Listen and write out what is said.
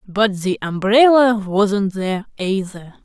But the umbrella wasn't there either.